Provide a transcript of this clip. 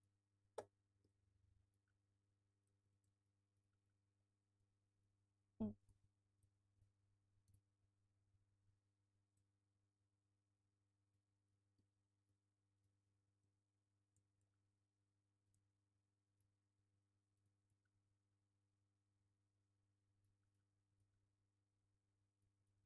(no speech)